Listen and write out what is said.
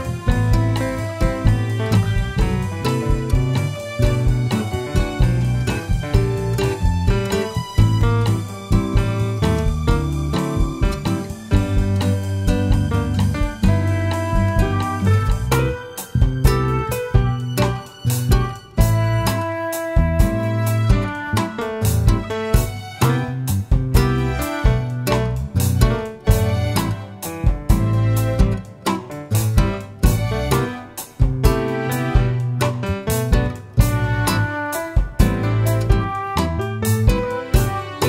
(no speech)